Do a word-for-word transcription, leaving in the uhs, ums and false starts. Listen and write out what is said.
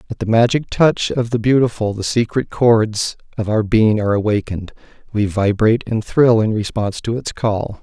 At the magic touch of the beautiful, the secret chords of our being are awakened. We vibrate and thrill in response to its call.